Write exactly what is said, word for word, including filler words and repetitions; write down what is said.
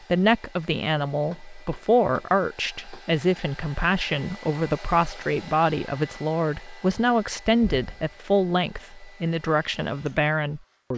The neck of the animal before arched, as if in compassion over the prostrate body of its lord, was now extended at full length in the direction of the Baron.